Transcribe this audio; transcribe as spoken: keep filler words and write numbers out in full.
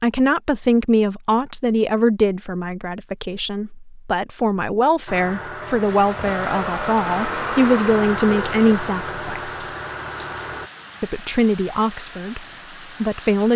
I cannot bethink me of aught that he ever did for my gratification, but for my welfare, for the welfare of us all, he was willing to make any sacrifice. If at Trinity, Oxford, but failed